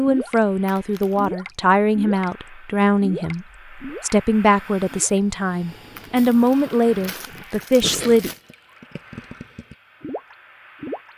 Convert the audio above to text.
and fro now through the water, tiring him out, drowning him, stepping backward at the same time, and a moment later, the fish slid